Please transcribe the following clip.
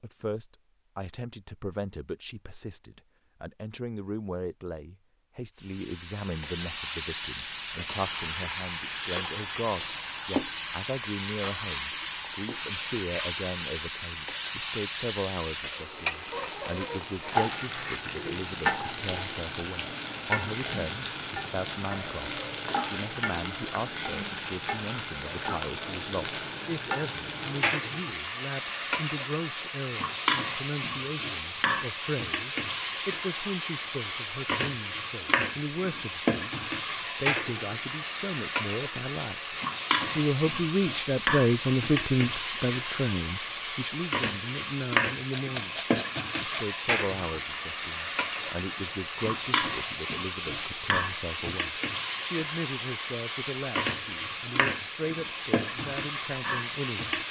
At first I attempted to prevent her, but she persisted, and entering the room where it lay, hastily examined the neck of the victim, and clasping her hands, exclaimed, "Oh God!" Yet, as I drew nearer home, grief and fear again overcame me. We stayed several hours at Versailles, and it was with great difficulty that Elizabeth could tear herself away. On her return, about 9 o'clock, she met a man who asked her if she had seen anything of the child who was lost. If ever Mrs. U. lapsed into gross error in pronunciation or phrase, it was when she spoke of her pained state. In the worst of grief, Bates was I could do so much more if I liked. We will hope to reach that place on the 15th by the train, which leaves London at 9 in the morning. We stayed several hours at Versailles, and it was with great difficulty that Elizabeth could tear herself away. She admitted herself with alacrity and went straight upstairs without encountering anyone.